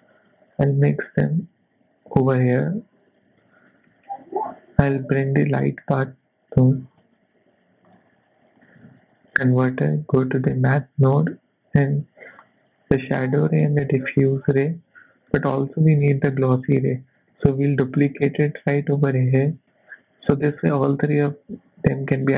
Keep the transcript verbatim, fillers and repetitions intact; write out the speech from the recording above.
I'll mix them over here. I'll bring the light path to converter, go to the math node and the shadow ray and the diffuse ray, but also we need the glossy ray. So we'll duplicate it right over here. So this way all three of them can be